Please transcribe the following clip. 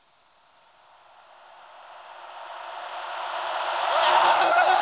(no speech)